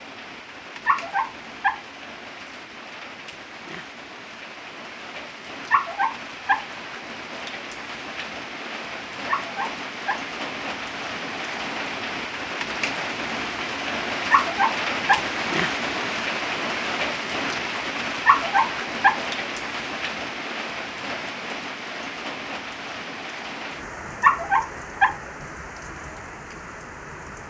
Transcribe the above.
(no speech)